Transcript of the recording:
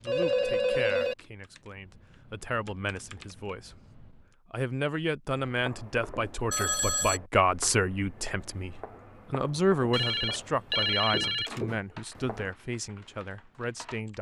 Luke, take care, Cain exclaimed, a terrible menace in his voice. I have never yet done a man to death by torture, but by God, sir, you tempt me. An observer would have been struck by the eyes of the two men who stood there facing each other, red-stained